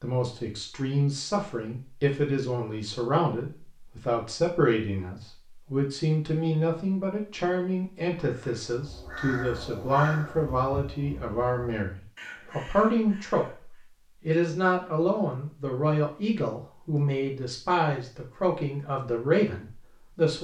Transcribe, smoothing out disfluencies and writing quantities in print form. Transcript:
the most extreme suffering, if it is only surrounded, without separating us, would seem to me nothing but a charming antithesis to the sublime frivolity of our marriage. A parting trope. It is not alone the royal eagle who may despise the croaking of the raven. The